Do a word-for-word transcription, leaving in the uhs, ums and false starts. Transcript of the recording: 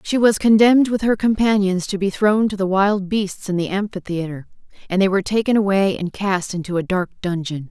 She was condemned with her companions to be thrown to the wild beasts in the amphitheater, and they were taken away and cast into a dark dungeon.